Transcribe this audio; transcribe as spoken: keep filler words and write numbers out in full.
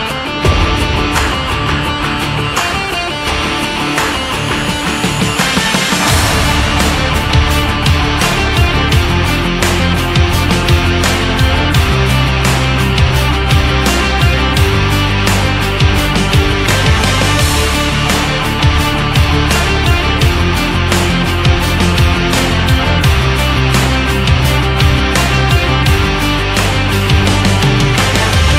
(no speech)